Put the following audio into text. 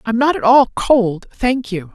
I'm not at all cold, thank you.